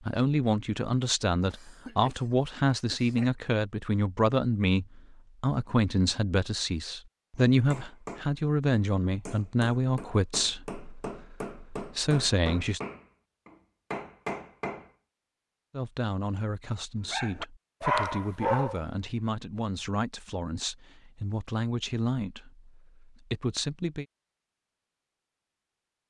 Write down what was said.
I only want you to understand that after what has this evening occurred between your brother and me, our acquaintance had better cease. Then you have had your revenge on me, and now we are quits." So saying, she sat herself down on her accustomed seat. Difficulty would be over, and he might at once write to Florence in what language he liked. It would simply be